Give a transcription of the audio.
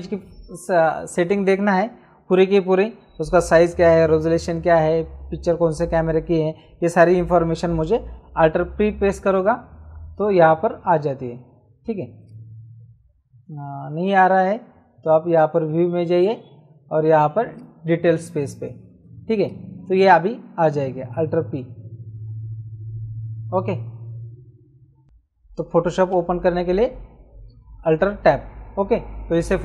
इसकी सेटिंग देखना है पूरी की पूरी, उसका साइज़ क्या है, रेजोल्यूशन क्या है, पिक्चर कौन से कैमरे की है, ये सारी इन्फॉर्मेशन मुझे अल्टर पी प्रेस करूँगा तो यहाँ पर आ जाती है। ठीक है, नहीं आ रहा है तो आप यहाँ पर व्यू में जाइए और यहाँ पर डिटेल स्पेस पे, ठीक है, तो ये अभी आ जाएगा अल्टर पी। ओके, तो फोटोशॉप ओपन करने के लिए अल्टर टैब। ओके, तो इसे